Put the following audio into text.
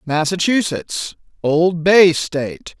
Massachusetts, Old Bay State.